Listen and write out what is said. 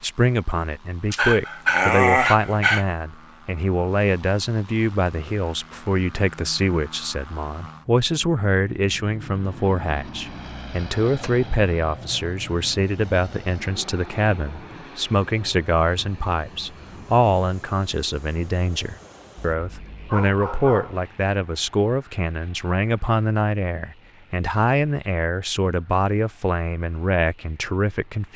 Spring upon it, and be quick, for they will fight like mad, and he will lay 12 of you by the heels before you take the Sea Witch," said Maud. Voices were heard issuing from the fore hatch, and 2 or 3 petty officers were seated about the entrance to the cabin, smoking cigars and pipes, all unconscious of any danger. When a report like that of a score of cannons rang upon the night air, and high in the air soared a body of flame and wreck in terrific confusion.